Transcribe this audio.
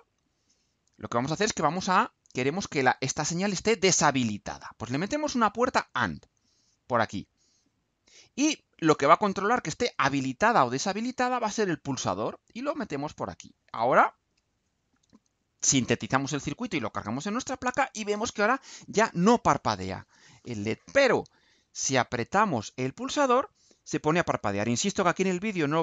Lo que vamos a hacer es que queremos que esta señal esté deshabilitada. Pues le metemos una puerta AND por aquí. Y lo que va a controlar que esté habilitada o deshabilitada va a ser el pulsador y lo metemos por aquí. Ahora sintetizamos el circuito y lo cargamos en nuestra placa y vemos que ahora ya no parpadea el LED. Pero si apretamos el pulsador se pone a parpadear. Insisto que aquí en el vídeo no